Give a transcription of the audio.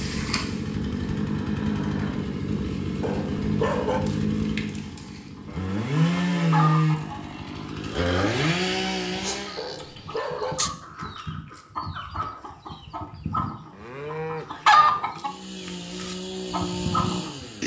(no speech)